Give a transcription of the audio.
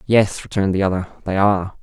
Yes, returned the other, they are.